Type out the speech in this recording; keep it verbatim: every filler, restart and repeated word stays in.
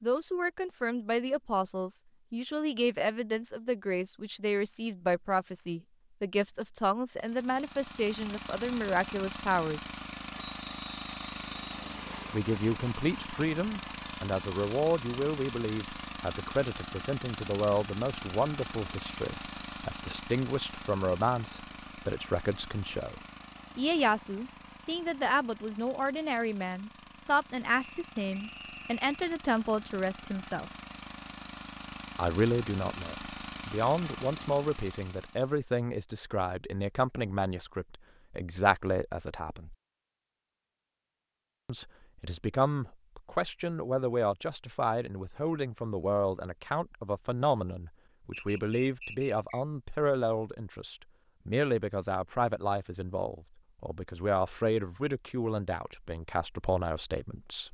Those who were confirmed by the apostles usually gave evidence of the grace which they received by prophecy, the gift of tongues, and the manifestation of other miraculous powers. We give you complete freedom, and as a reward you will, we believe, have the credit of presenting to the world the most wonderful history, as distinguished from romance, that its records can show. Ieyasu, seeing that the abbot was no ordinary man, stopped and asked his name, and entered the temple to rest himself. I really do not know, beyond once more repeating that everything is described in the accompanying manuscript exactly as it happened. It has become a question whether we are justified in withholding from the world an account of a phenomenon which we believe to be of unparalleled interest, merely because our private life is involved, or because we are afraid of ridicule and doubt being cast upon our statements.